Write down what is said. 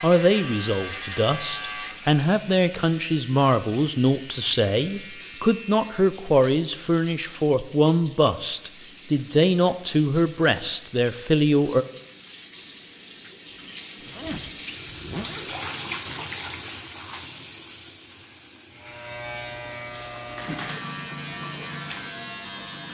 are they resolved to dust, and have their country's marbles nought to say? Could not her quarries furnish forth one bust, did they not to her breast their filial